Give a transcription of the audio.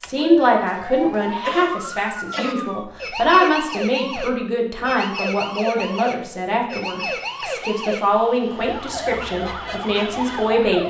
Seemed like I couldn't run half as fast as usual, but I must have made pretty good time from what Mort and Mother said afterward. This gives the following quaint description of Nancy's boy baby.